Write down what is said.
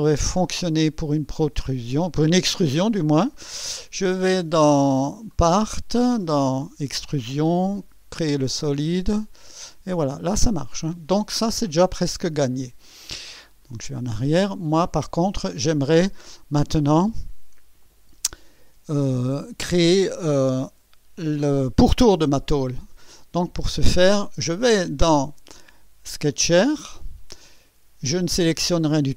aurait fonctionné pour une protrusion, pour une extrusion du moins. Je vais dans Part, dans Extrusion, créer le solide, et voilà, là ça marche. Donc ça c'est déjà presque gagné. Donc je vais en arrière. Moi par contre, j'aimerais maintenant créer le pourtour de ma tôle. Donc pour ce faire, je vais dans Sketcher, je ne sélectionne rien du